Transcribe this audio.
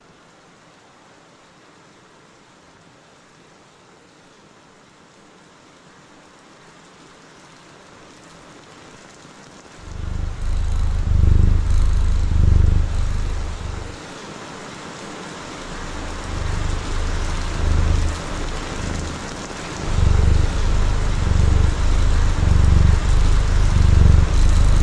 (no speech)